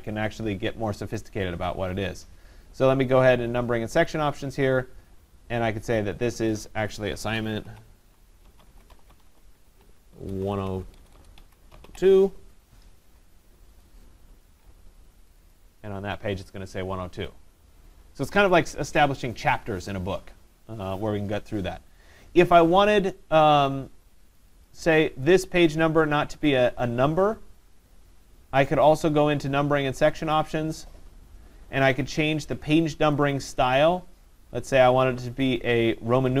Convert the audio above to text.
can actually get more sophisticated about what it is. So let me go ahead and numbering and section options here, and I could say that this is actually assignment 102, and on that page it's going to say 102. So it's kind of like establishing chapters in a book where we can get through that. If I wanted, say, this page number not to be a number, I could also go into numbering and section options, and I could change the page numbering style. Let's say I wanted it to be a Roman